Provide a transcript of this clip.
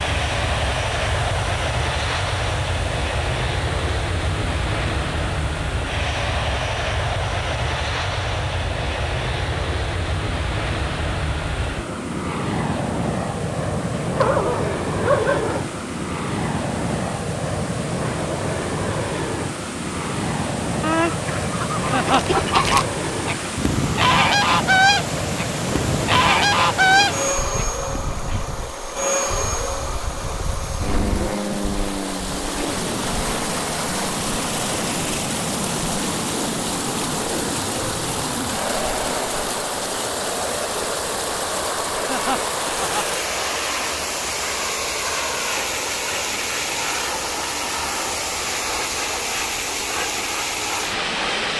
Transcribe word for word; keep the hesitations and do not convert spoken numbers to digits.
(no speech)